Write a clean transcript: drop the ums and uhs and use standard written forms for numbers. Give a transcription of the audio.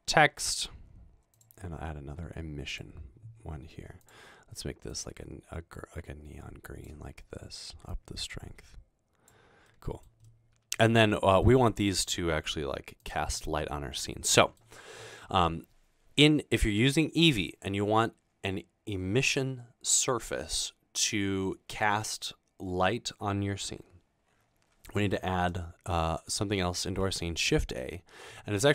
text, and I'll add another emission one here. Let's make this like a neon green like this, up the strength. Cool. And then we want these to actually like cast light on our scene. So if you're using Eevee and you want an emission surface to cast light on your scene, we need to add something else into our scene, Shift A, and it's actually